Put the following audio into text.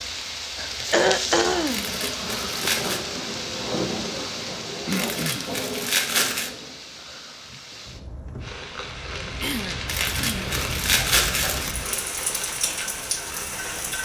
(no speech)